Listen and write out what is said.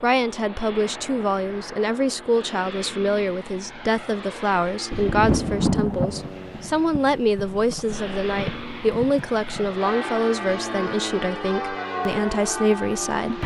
Bryant had published 2 volumes, and every schoolchild was familiar with his Death of the Flowers and God's First Temples. Someone lent me The Voices of the Night, the only collection of Longfellow's verse then issued, I think, the anti-slavery side.